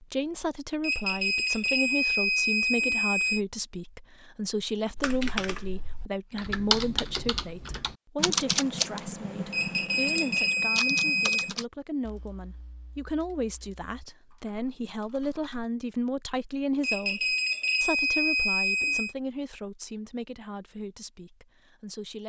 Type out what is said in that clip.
Jane started to reply, but something in her throat seemed to make it hard for her to speak, and so she left the room hurriedly, without having more than touched her plate. What a difference dress made! Earl in such garments as these would look like a nobleman. You can always do that. Then he held the little hand even more tightly in his own. Started to reply, but something in her throat seemed to make it hard for her to speak, and so she left